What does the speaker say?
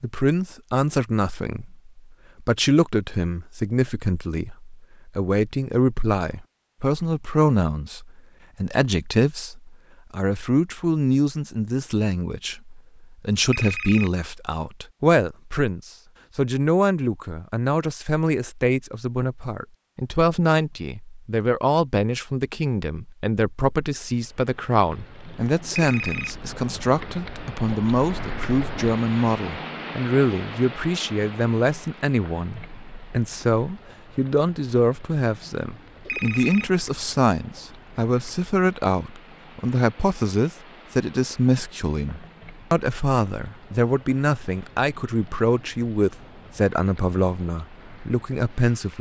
The prince answered nothing, but she looked at him significantly, awaiting a reply. Personal pronouns and adjectives are a fruitful nuisance in this language, and should have been left out. Well, prince, so Genoa and Lucca are now just family estates of the Bonapartes. In 1290 they were all banished from the kingdom and their property seized by the crown. And that sentence is constructed upon the most approved German model. And really, you appreciate them less than anyone, and so you don't deserve to have them. In the interest of science, I will cipher it out on the hypothesis that it is masculine. Without a father, there would be nothing I could reproach you with, said Anna Pavlovna, looking up pensively